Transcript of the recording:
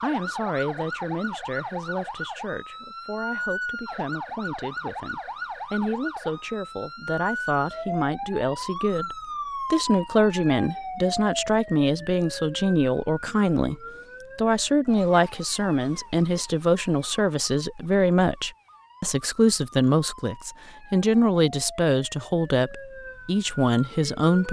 I am sorry that your minister has left his church, for I hope to become acquainted with him, and he looked so cheerful that I thought he might do Elsie good. This new clergyman does not strike me as being so genial or kindly, though I certainly like his sermons and his devotional services very much. Less exclusive than most cliques, and generally disposed to hold up each one his own